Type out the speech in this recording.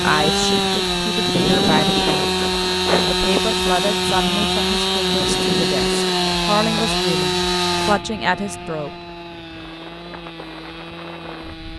eyes shifted to the figure by the phone, and the paper fluttered suddenly from his fingers to the desk. Carling was reeling, clutching at his throat.